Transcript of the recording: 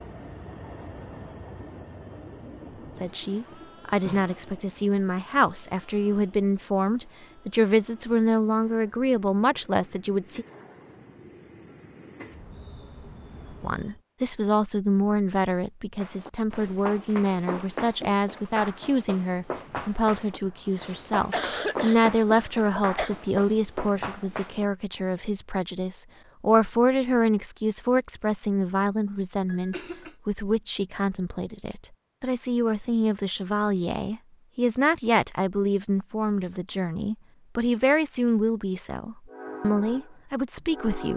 said she. "I did not expect to see you in my house after you had been informed that your visits were no longer agreeable, much less that you would see one." This was also the more inveterate because his tempered words and manner were such as, without accusing her, compelled her to accuse herself, and neither left her a hope that the odious portrait was the caricature of his prejudice, or afforded her an excuse for expressing the violent resentment with which she contemplated it. "But I see you are thinking of the Chevalier. He is not yet, I believe, informed of the journey, but he very soon will be so. Emily, I would speak with you.